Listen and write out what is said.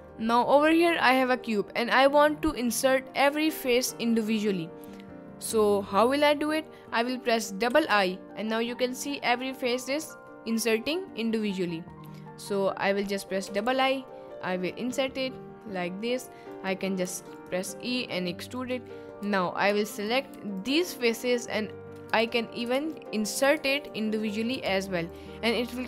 Now over here I have a cube and I want to insert every face individually. So how will I do it? I will press double I and now you can see every face is inserting individually. So I will just press double I will insert it like this. I can just press E and extrude it. Now I will select these faces and I can even insert it individually as well, and it will